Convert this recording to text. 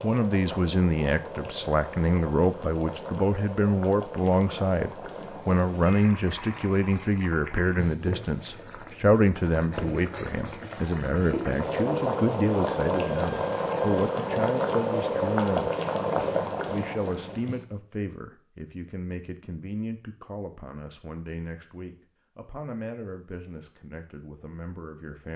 One of these was in the act of slackening the rope by which the boat had been warped alongside, when a running, gesticulating figure appeared in the distance, shouting to them to wait for him. As a matter of fact, she was a good deal excited now, for what the child said was true enough. "We shall esteem it a favor if you can make it convenient to call upon us one day next week, upon a matter of business connected with a member of your family.